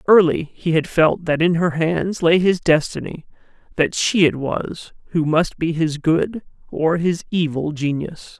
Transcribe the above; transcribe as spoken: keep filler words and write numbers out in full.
Early he had felt that in her hands lay his destiny, that she it was who must be his good or his evil genius.